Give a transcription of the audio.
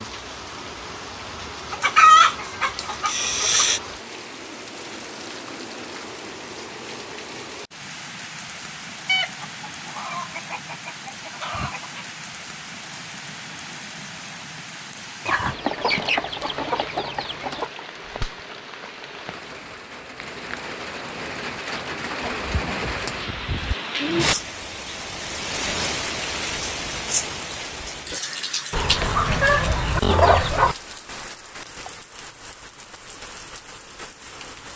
(no speech)